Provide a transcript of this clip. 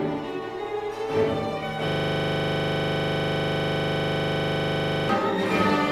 (no speech)